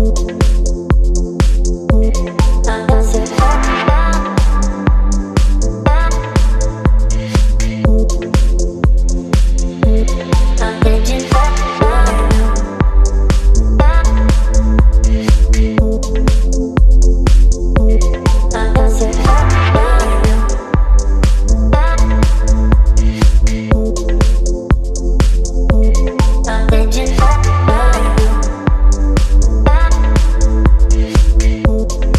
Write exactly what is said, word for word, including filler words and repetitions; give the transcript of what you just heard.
(no speech)